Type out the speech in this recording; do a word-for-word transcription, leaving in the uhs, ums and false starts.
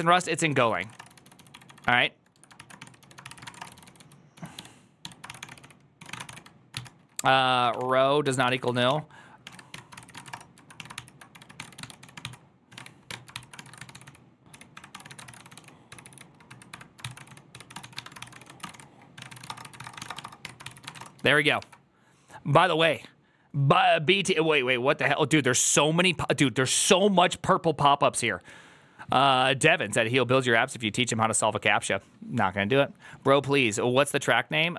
in Rust, it's in Golang. All right. Uh, row does not equal nil. There we go. By the way, B T, wait, wait, what the hell? Dude, there's so many, dude, there's so much purple pop-ups here. Uh, Devin said he'll build your apps if you teach him how to solve a CAPTCHA. Not going to do it. Bro, please, what's the track name?